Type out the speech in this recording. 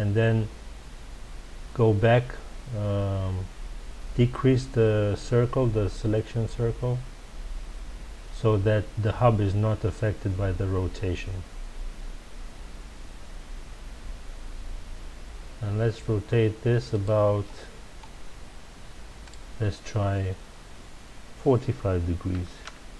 and then go back, decrease the circle, the selection circle, so that the hub is not affected by the rotation. And let's rotate this about, let's try 45 degrees.